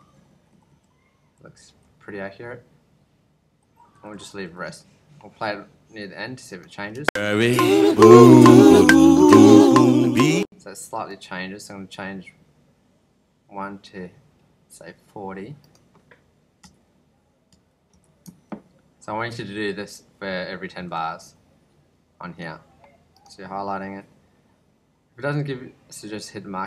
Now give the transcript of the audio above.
Looks pretty accurate. And we'll just leave rest. We'll play it near the end to see if it changes. So it slightly changes, so I'm going to change 1 to say 40. So I want you to do this for every 10 bars on here. So you're highlighting it. If it doesn't give you, so just hit the mark.